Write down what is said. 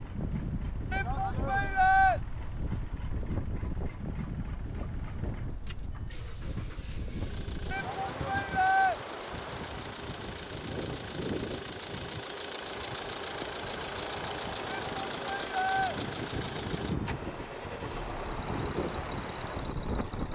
(no speech)